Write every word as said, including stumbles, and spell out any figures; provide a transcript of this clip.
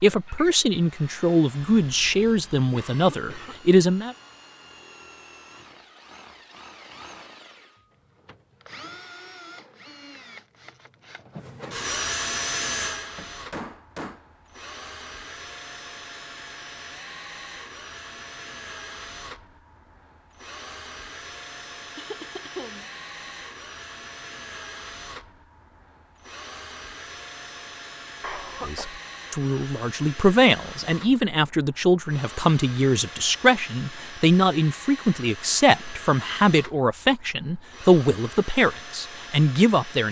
If a person in control of goods shares them with another, it is a matter rule largely prevails, and even after the children have come to years of discretion, they not infrequently accept, from habit or affection, the will of the parents, and give up their